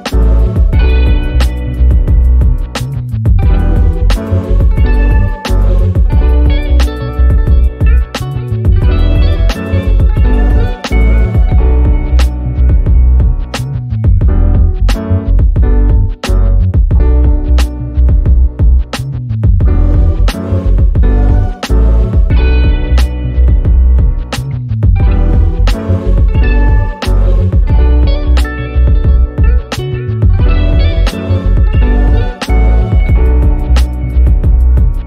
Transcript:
(no speech)